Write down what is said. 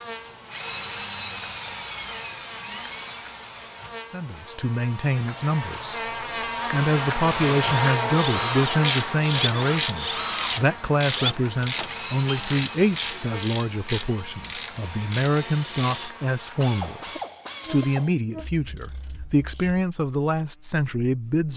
descendants to maintain its numbers. And as the population has doubled within the same generation, that class represents only 3/8 as large a proportion of the American stock as formerly. To the immediate future, the experience of the last century bids